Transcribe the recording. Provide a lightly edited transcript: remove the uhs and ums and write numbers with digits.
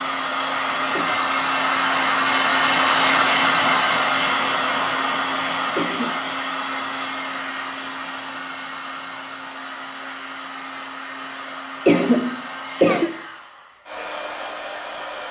(no speech)